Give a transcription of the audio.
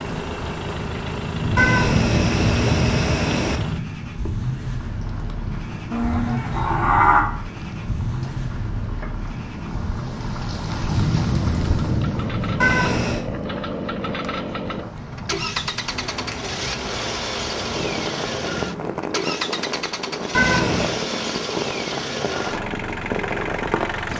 (no speech)